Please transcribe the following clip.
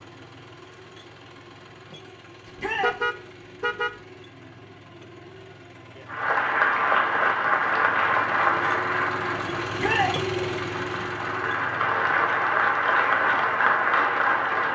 (no speech)